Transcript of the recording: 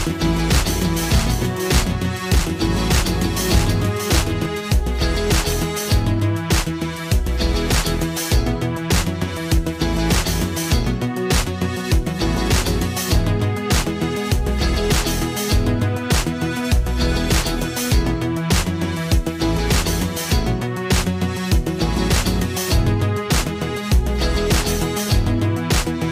(no speech)